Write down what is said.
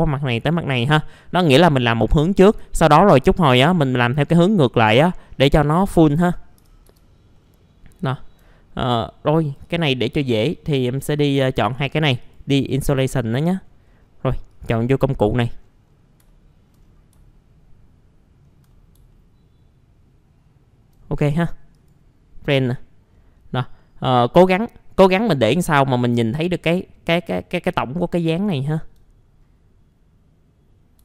mặt này tới mặt này ha. Nó nghĩa là mình làm một hướng trước, sau đó rồi chút hồi á mình làm theo cái hướng ngược lại á để cho nó full ha. Đó. Rồi cái này để cho dễ thì em sẽ đi chọn hai cái này, đi installation đó nhé. Rồi chọn vô công cụ này. Ok ha. Friend. Đó. Cố gắng mình để làm sao mà mình nhìn thấy được cái tổng của cái dáng này ha.